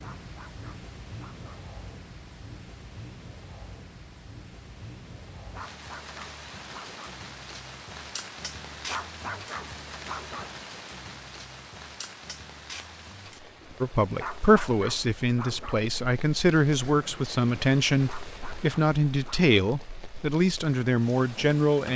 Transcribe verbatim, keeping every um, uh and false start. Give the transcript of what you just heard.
Republic. Perfluous, if in this place I consider his works with some attention, if not in detail, at least under their more general and